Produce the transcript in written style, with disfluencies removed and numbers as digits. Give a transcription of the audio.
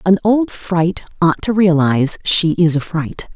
An old fright ought to realize she is a fright.